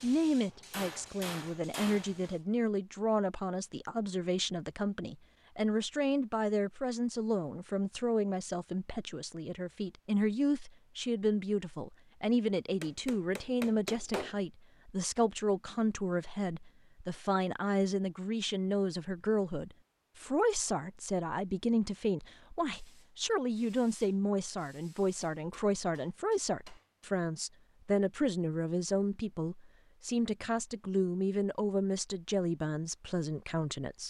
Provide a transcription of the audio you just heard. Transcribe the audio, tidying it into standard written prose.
"Name it!" I exclaimed with an energy that had nearly drawn upon us the observation of the company, and restrained by their presence alone from throwing myself impetuously at her feet. In her youth she had been beautiful, and even at 82 retained the majestic height, the sculptural contour of head, the fine eyes and the Grecian nose of her girlhood. "Froissart," said I, beginning to faint. "Why, surely you don't say Moissart and Voissart and Croissart and Froissart." France, then a prisoner of his own people, seemed to cast a gloom even over Mr. Jellyband's pleasant countenance.